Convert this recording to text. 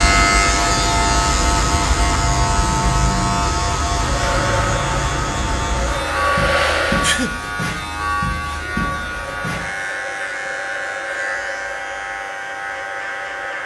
(no speech)